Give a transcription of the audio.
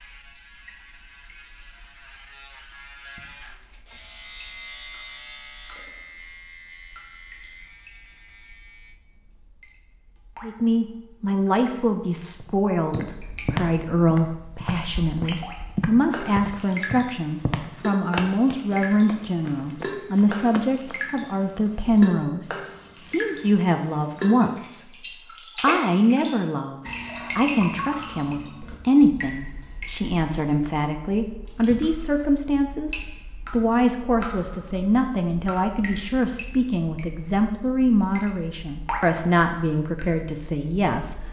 Take me, my life will be spoiled, cried Earl passionately. I must ask for instructions from our most reverend general on the subject of Arthur Penrose. Seems you have loved once. I never loved. I can trust him with anything, she answered emphatically. Under these circumstances, the wise course was to say nothing until I could be sure of speaking with exemplary moderation. Horace, not being prepared to say yes,